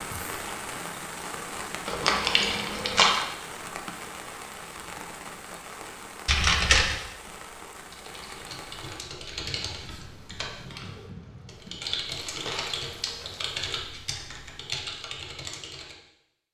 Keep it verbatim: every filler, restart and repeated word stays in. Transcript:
(no speech)